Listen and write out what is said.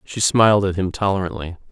She smiled at him tolerantly.